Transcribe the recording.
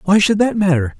Why should that matter?